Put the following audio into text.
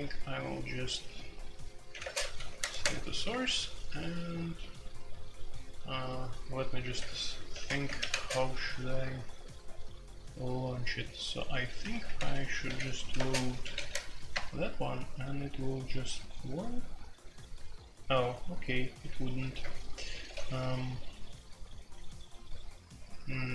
think I will just save the source and let me just think how should I launch it. So I think I should just load that one and it will just work. Oh, okay, it wouldn't.